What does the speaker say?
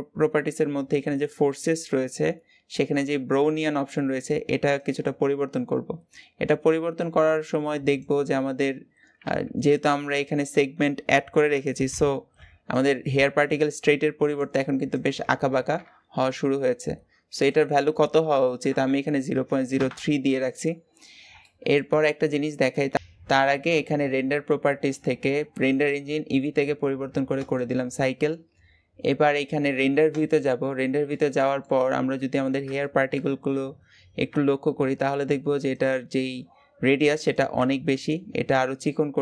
প্রপার্টিসের মধ্যে এখানে যে ফোর্সেস রয়েছে সেখানে যে ব্রাউনিয়ান অপশন রয়েছে এটা কিছুটা পরিবর্তন করব। এটা পরিবর্তন করার সময় দেখব যে আমাদের যেহেতু আমরা এখানে সেগমেন্ট অ্যাড করে রেখেছি, সো আমাদের হেয়ার পার্টিকেল স্ট্রেটের পরিবর্তে এখন কিন্তু বেশ আঁকাবাঁকা হওয়া শুরু হয়েছে। সো এটার ভ্যালু কত হওয়া উচিত, আমি এখানে 0.03 দিয়ে রাখছি। এরপর একটা জিনিস দেখাই, তার আগে এখানে রেন্ডার প্রপার্টিস থেকে রেন্ডার ইঞ্জিন ইভি থেকে পরিবর্তন করে দিলাম সাইকেল। এবার এখানে রেন্ডার ভিউতে যাব। রেন্ডার ভিউতে যাওয়ার পর আমরা যদি আমাদের হেয়ার পার্টিকেলগুলো একটু লক্ষ্য করি তাহলে দেখব যে এটার যেই রেডিয়াস সেটা অনেক বেশি, এটা আরও চিকন